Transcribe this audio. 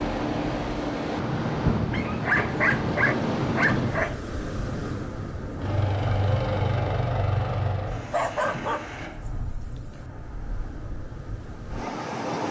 (no speech)